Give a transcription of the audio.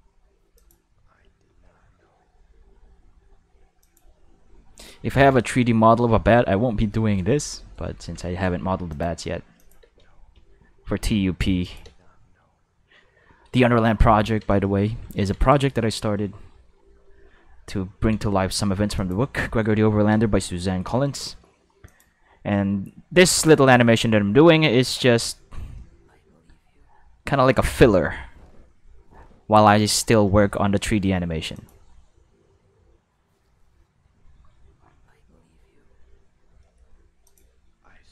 If I have a 3D model of a bat, I won't be doing this, but since I haven't modeled the bats yet for TUP. The Underland project, by the way, is a project that I started to bring to life some events from the book Gregor the Overlander by Suzanne Collins. And this little animation that I'm doing is just kind of like a filler while I still work on the 3D animation.